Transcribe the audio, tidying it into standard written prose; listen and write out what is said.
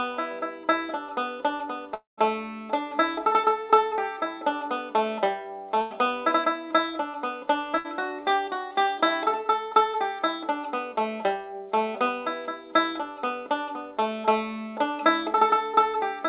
(no speech)